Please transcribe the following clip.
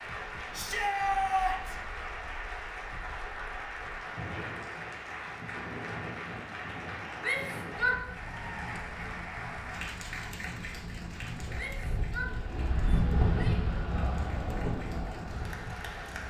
(no speech)